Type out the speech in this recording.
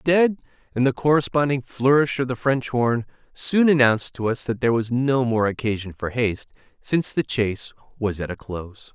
Dead, and the corresponding flourish of the French horn soon announced to us that there was no more occasion for haste, since the chase was at a close.